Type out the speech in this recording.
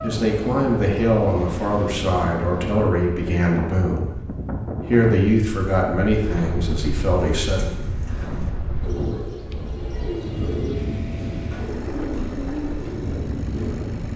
As they climbed the hill on the farther side, artillery began to boom. Here the youth forgot many things as he felt a sudden...